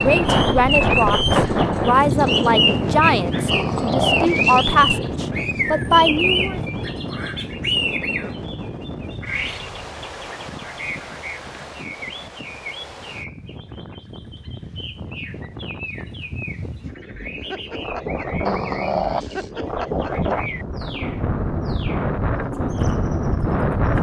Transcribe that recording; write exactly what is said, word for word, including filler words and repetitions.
Great granite rocks rise up like giants to dispute our passage, but by numerous